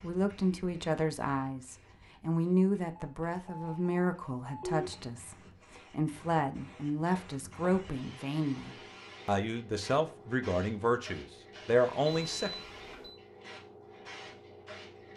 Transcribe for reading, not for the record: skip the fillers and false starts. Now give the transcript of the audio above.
We looked into each other's eyes, and we knew that the breath of a miracle had touched us and fled and left us groping vainly. Value the self-regarding virtues. They are only second.